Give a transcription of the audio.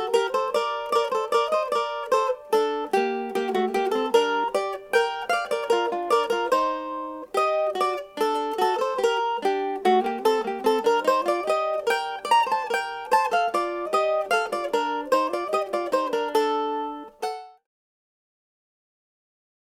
(no speech)